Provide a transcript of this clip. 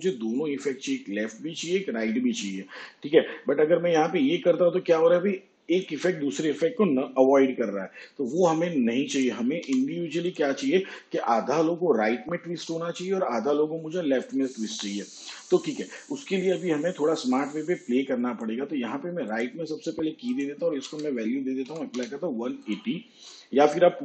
मुझे दोनों इफेक्ट चाहिए, लेफ्ट भी चाहिए, राइट भी चाहिए, ठीक है। बट अगर मैं यहाँ पे ये करता हूँ तो क्या हो रहा है भाई, एक इफेक्ट दूसरे इफेक्ट को अवॉइड कर रहा है, तो वो हमें नहीं चाहिए। हमें इंडिविजुअली क्या चाहिए कि आधा लोगों राइट में ट्विस्ट होना चाहिए और आधा लोगों मुझे लेफ्ट में ट्विस्ट चाहिए। तो ठीक है, उसके लिए अभी हमें थोड़ा स्मार्ट वे पे प्ले करना पड़ेगा। तो यहाँ पे मैं राइट में सबसे पहले की दे देता हूँ और इसको मैं वैल्यू दे देता हूँ, अप्लाई करता हूँ 180, या फिर आप